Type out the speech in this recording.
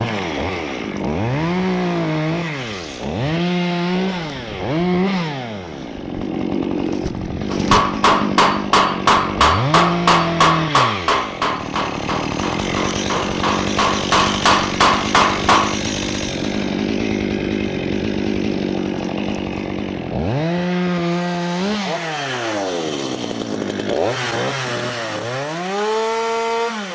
(no speech)